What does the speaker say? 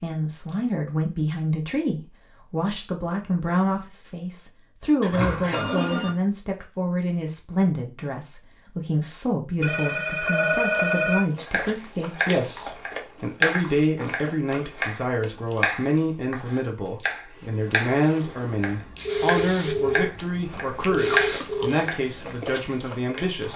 And the swineherd went behind a tree, washed the black and brown off his face, threw away his old clothes, and then stepped forward in his splendid dress, looking so beautiful that the princess was obliged to curtsy. Yes, and every day and every night desires grow up many and formidable, and their demands are many. Honor, or victory, or courage. In that case, the judgment of the ambitious,